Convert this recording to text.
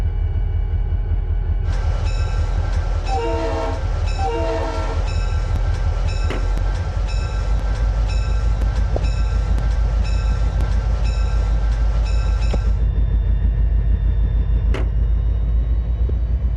(no speech)